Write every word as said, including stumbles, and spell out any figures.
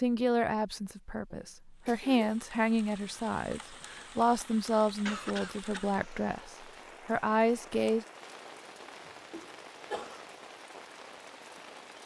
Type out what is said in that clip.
singular absence of purpose. Her hands, hanging at her sides, lost themselves in the folds of her black dress. Her eyes gazed